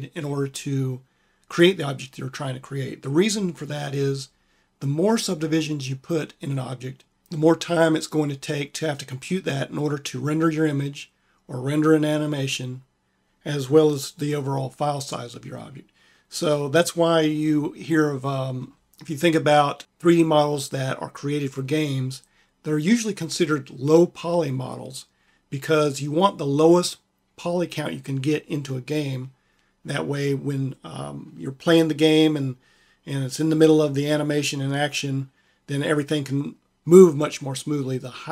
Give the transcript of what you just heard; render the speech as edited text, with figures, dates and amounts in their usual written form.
in order to create the object you're trying to create. The reason for that is the more subdivisions you put in an object, the more time it's going to take to have to compute that in order to render your image or render an animation, as well as the overall file size of your object. So that's why you hear of, if you think about 3D models that are created for games, they're usually considered low poly models because you want the lowest poly count you can get into a game. That way when you're playing the game and it's in the middle of the animation and action, then everything can move much more smoothly. The